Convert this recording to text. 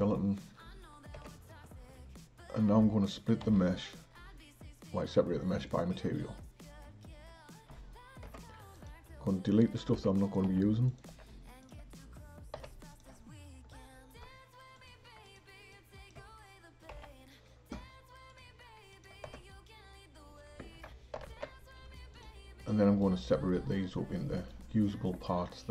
skeleton. And now I'm going to split the mesh, like separate the mesh by material. I'm going to delete the stuff that I'm not going to be using. And then I'm going to separate these up into usable parts